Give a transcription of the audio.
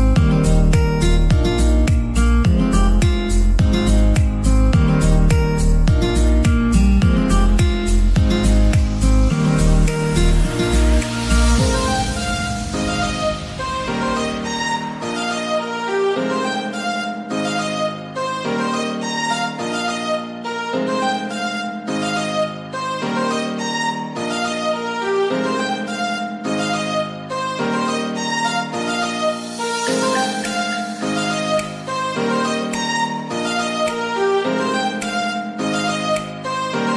(no speech)